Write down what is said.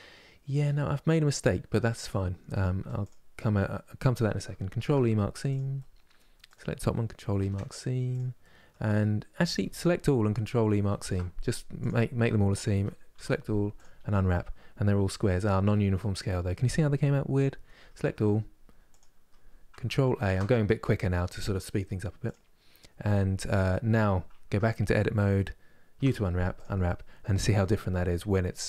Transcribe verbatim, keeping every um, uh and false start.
Yeah, no, I've made a mistake, but that's fine. Um, I'll come out, I'll come to that in a second. Control E mark scene, select top one, Control E mark scene, and actually select all and Control E mark seam. Just make make them all a seam. Select all and unwrap, and they're all squares. Ah, non-uniform scale though. Can you see how they came out weird? Select all, Control A. I'm going a bit quicker now to sort of speed things up a bit. And uh, now go back into edit mode, U to unwrap, unwrap, and see how different that is when it's